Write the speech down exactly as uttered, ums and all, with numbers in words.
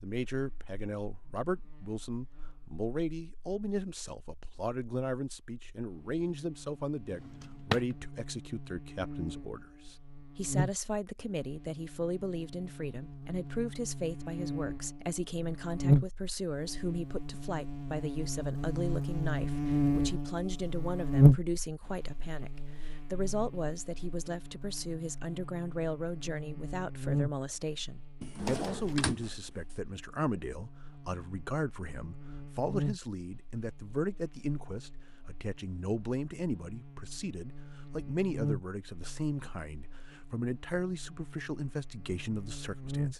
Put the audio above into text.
The Major, Paganel, Robert, Wilson, Mulrady, Albany himself applauded Glenarvan's speech and ranged themselves on the deck, ready to execute their captain's orders. He satisfied the committee that he fully believed in freedom and had proved his faith by his works, as he came in contact with pursuers whom he put to flight by the use of an ugly-looking knife, which he plunged into one of them, producing quite a panic. The result was that he was left to pursue his Underground Railroad journey without further molestation. He had also reason to suspect that Mister Armadale, out of regard for him, followed his lead, and that the verdict at the inquest, attaching no blame to anybody, proceeded, like many other verdicts of the same kind, from an entirely superficial investigation of the circumstances.